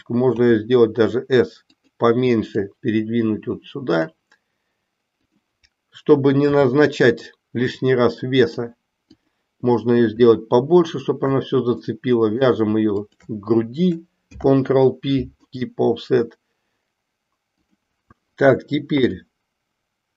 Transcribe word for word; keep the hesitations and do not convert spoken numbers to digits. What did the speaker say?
Можно сделать даже S поменьше, передвинуть вот сюда, чтобы не назначать лишний раз веса. Можно ее сделать побольше, чтобы она все зацепила. Вяжем ее к груди. контрол пи, Keep Offset. Так, теперь